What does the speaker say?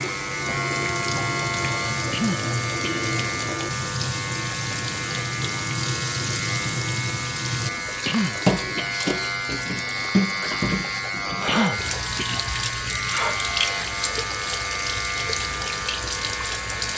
(no speech)